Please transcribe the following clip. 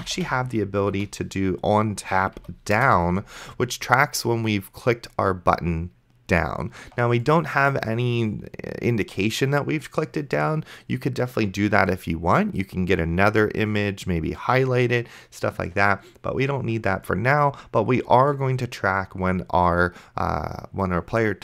actually have the ability to do on tap down, which tracks when we've clicked our button down. Now we don't have any indication that we've clicked it down. You could definitely do that if you want. You can get another image, maybe highlight it, stuff like that, but we don't need that for now. But we are going to track when our player